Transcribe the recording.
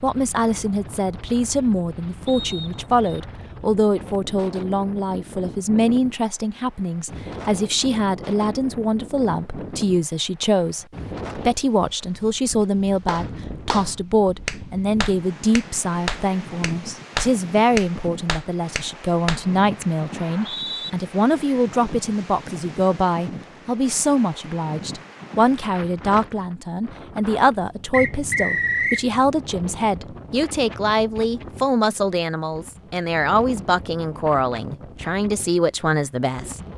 What Miss Allison had said pleased him more than the fortune which followed, although it foretold a long life full of as many interesting happenings as if she had Aladdin's wonderful lamp to use as she chose. Betty watched until she saw the mailbag tossed aboard, and then gave a deep sigh of thankfulness. It is very important that the letter should go on tonight's mail train, and if one of you will drop it in the box as you go by, I'll be so much obliged. One carried a dark lantern, and the other a toy pistol, which he held at Jim's head. You take lively, full-muscled animals, and they are always bucking and quarreling, trying to see which one is the best.